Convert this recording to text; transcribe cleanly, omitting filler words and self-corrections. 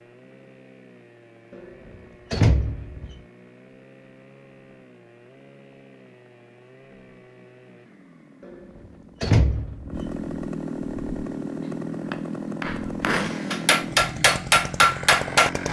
(no speech)